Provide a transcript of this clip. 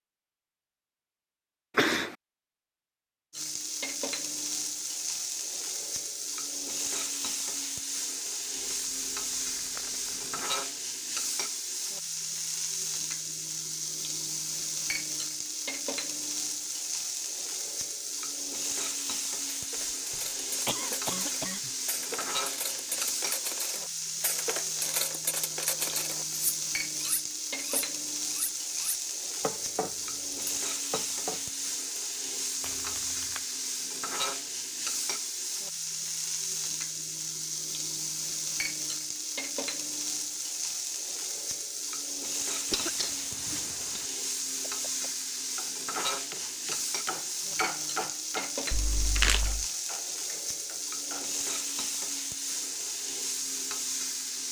(no speech)